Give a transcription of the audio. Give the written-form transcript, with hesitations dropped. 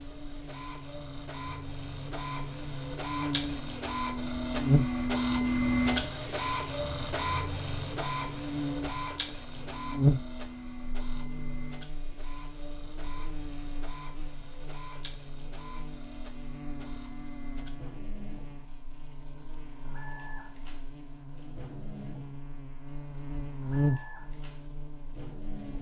Mhm. Mhm.